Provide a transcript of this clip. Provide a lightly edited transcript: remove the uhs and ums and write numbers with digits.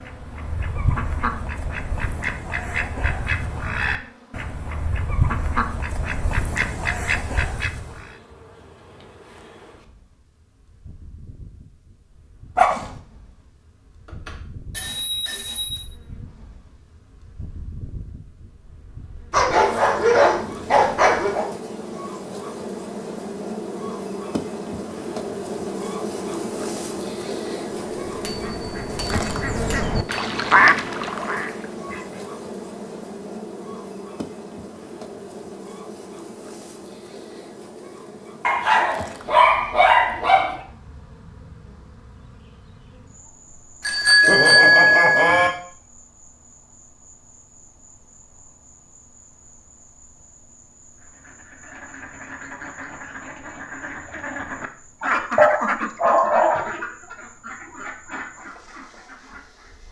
(no speech)